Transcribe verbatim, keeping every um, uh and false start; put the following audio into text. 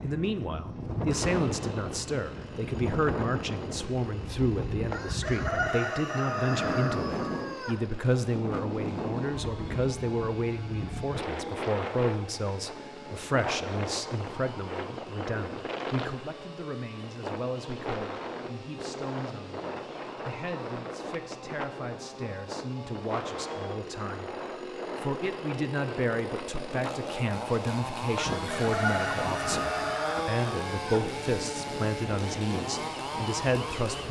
In the meanwhile, the assailants did not stir. They could be heard marching and swarming through at the end of the street, but they did not venture into it, either because they were awaiting orders or because they were awaiting reinforcements before hurling themselves afresh on this impregnable redoubt. We collected the remains as well as we could and heaped stones on them. The head, with its fixed, terrified stare, seemed to watch us all the time. For it we did not bury, but took back to camp for identification of the Ford medical officer. Abandoned with both fists planted on his knees, and his head thrust